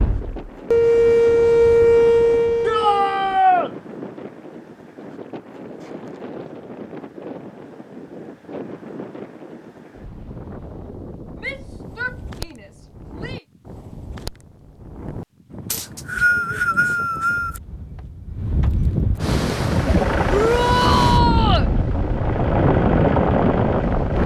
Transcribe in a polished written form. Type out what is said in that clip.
(no speech)